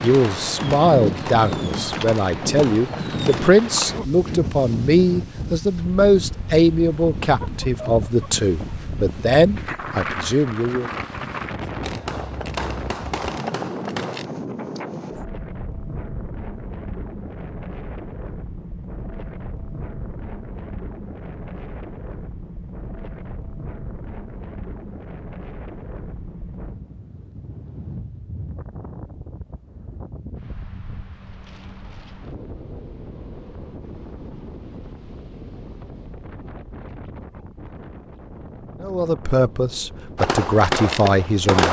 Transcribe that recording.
You'll smile, doubtless, when I tell you the Prince looked upon me as the most amiable captive of the two. But then, I presume you will... no other purpose but to gratify his